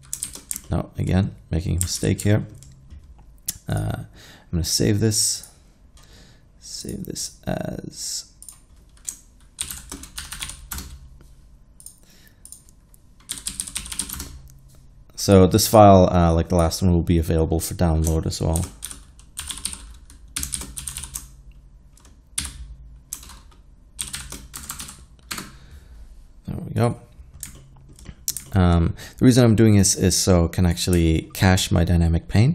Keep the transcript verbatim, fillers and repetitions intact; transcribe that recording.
No, again, making a mistake here. Uh, I'm going to save this. Save this as so this file, uh, like the last one, will be available for download as well. There we go. Um, the reason I'm doing this is so I can actually cache my dynamic pane.